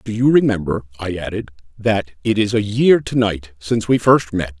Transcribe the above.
Do you remember, I added, that it is a year tonight since we first met?